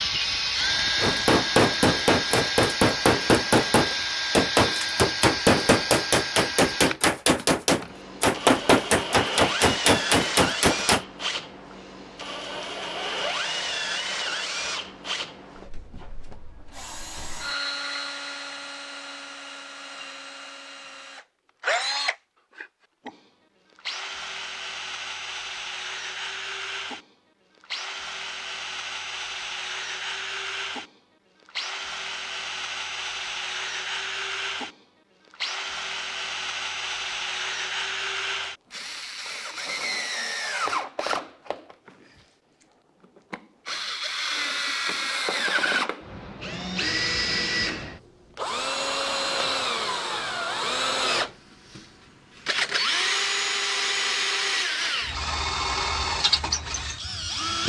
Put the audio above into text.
(no speech)